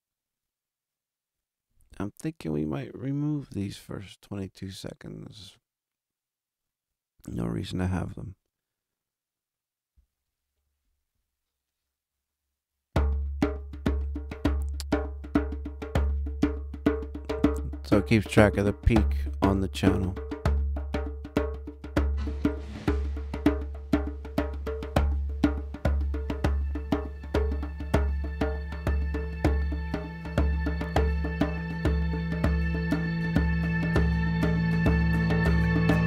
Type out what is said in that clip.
I'm thinking we might remove these first 22 seconds. No reason to have them. So it keeps track of the peak on the channel.